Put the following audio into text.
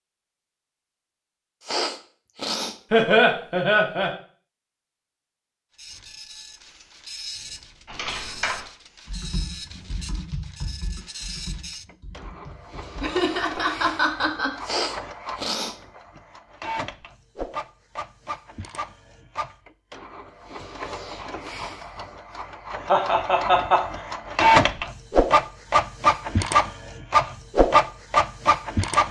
(no speech)